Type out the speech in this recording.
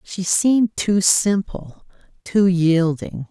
She seemed too simple, too yielding.